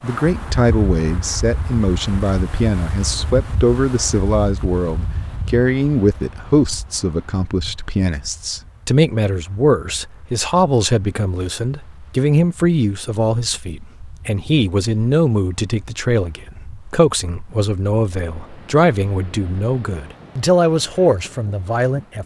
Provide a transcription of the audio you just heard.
The great tidal waves set in motion by the piano has swept over the civilized world, carrying with it hosts of accomplished pianists. To make matters worse, his hobbles had become loosened, giving him free use of all his feet, and he was in no mood to take the trail again. Coaxing was of no avail. Driving would do no good, until I was hoarse from the violent effort.